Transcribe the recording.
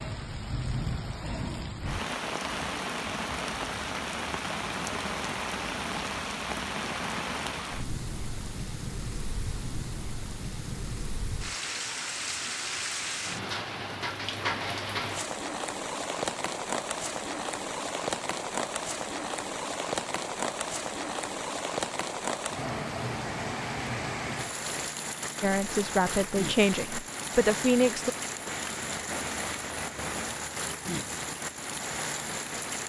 Appearance is rapidly changing, but the Phoenix